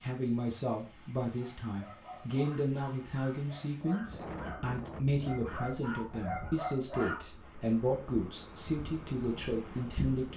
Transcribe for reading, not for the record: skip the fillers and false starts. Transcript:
having myself, by this time, gained another 1,000 sequins, I'd made him a present of them, his estate, and bought goods suited to the trade intended